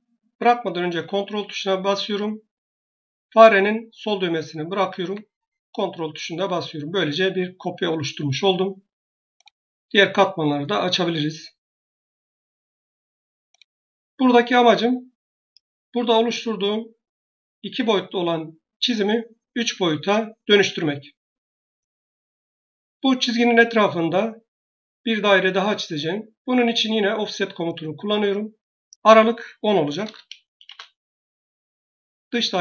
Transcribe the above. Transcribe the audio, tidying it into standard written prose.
Bırakmadan önce kontrol tuşuna basıyorum. Farenin sol düğmesini bırakıyorum. Kontrol tuşuna basıyorum. Böylece bir kopya oluşturmuş oldum. Diğer katmanları da açabiliriz. Buradaki amacım burada oluşturduğum 2 boyutlu olan çizimi 3 boyuta dönüştürmek. Bu çizginin etrafında bir daire daha çizeceğim. Bunun için yine offset komutunu kullanıyorum. Aralık 10 olacak. Dış